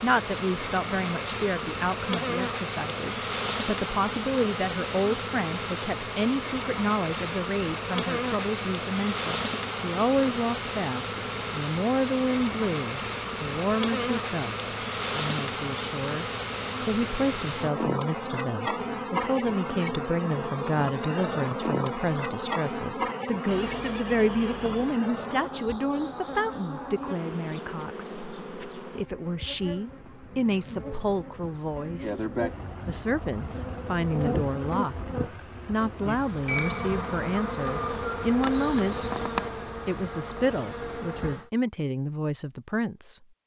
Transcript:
Not that Ruth felt very much fear of the outcome of the exercises, but the possibility that her old friend had kept any secret knowledge of the raid from her troubled Ruth immensely. "She always walked fast, and the more the wind blew, the warmer she felt," he might be assured. So he placed himself in the midst of them, and told them he came to bring them from God a deliverance from their present distresses. "The ghost of the very beautiful woman whose statue adorns the fountain," declared Mary Cox. If it were she, in a sepulchral voice. Yeah, they're back. The servants, finding the door locked, knocked loudly and received for answer, in one moment, it was the spittle, which was imitating the voice of the prince.